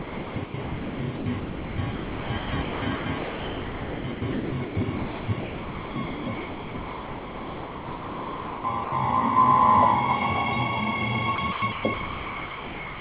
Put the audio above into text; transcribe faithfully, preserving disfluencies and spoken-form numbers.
(no speech)